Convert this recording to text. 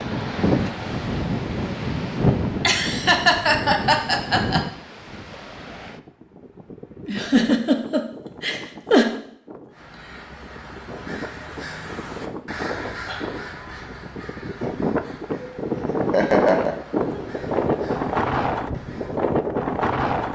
(no speech)